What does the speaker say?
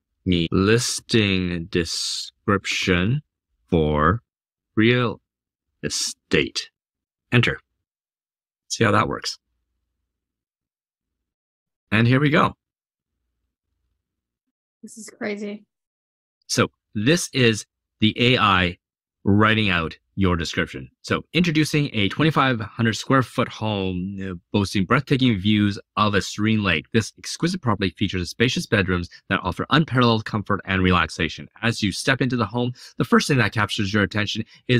你 listing description for real estate. Enter. See how that works. And here we go. This is crazy. So this is the AI writing out your description. So introducing a 2,500 square foot home boasting breathtaking views of a serene lake. This exquisite property features spacious bedrooms that offer unparalleled comfort and relaxation. As you step into the home, the first thing that captures your attention is